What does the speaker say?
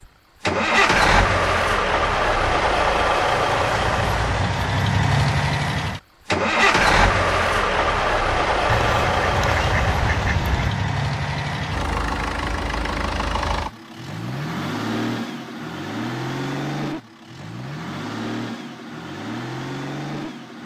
(no speech)